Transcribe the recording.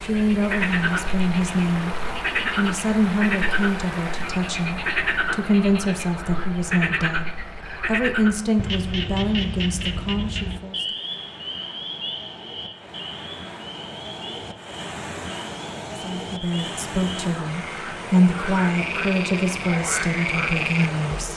She leaned over him, whispering his name, and a sudden hunger came to her to touch him, to convince herself that he was not dead. Every instinct was rebelling against the calm she forced. Spoke to her, and the quiet courage of his voice steadied her breaking nerves.